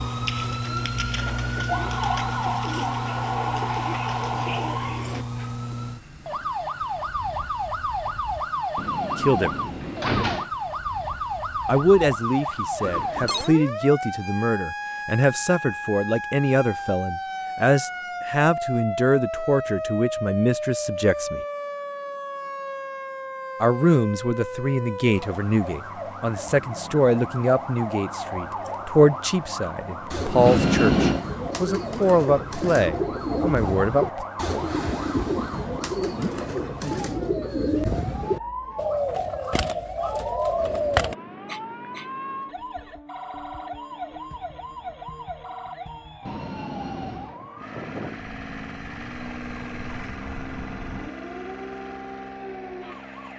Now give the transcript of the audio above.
Killed him. I would as lief, he said, have pleaded guilty to the murder, and have suffered for it like any other felon, as have to endure the torture to which my mistress subjects me. Our rooms were the three in the gate over Newgate, on the second story looking up Newgate Street, toward Cheapside and Paul's Church. It was a quarrel about play. Oh, my word, about...